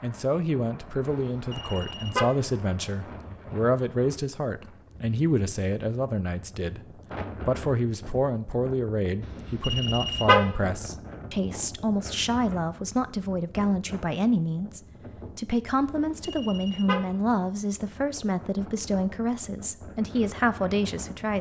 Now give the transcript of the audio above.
And so he went privily into the court, and saw this adventure, whereof it raised his heart, and he would assay it as other knights did. But for he was poor and poorly arrayed, he put him not far in press. Chaste, almost shy love was not devoid of gallantry by any means. To pay compliments to the woman whom a man loves is the first method of bestowing caresses, and he is half audacious who tries